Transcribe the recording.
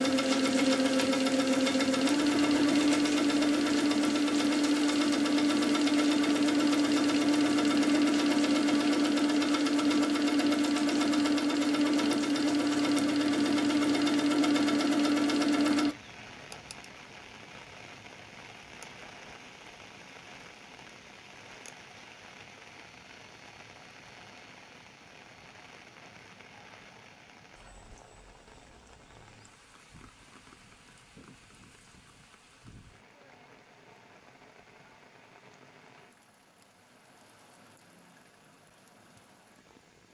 (no speech)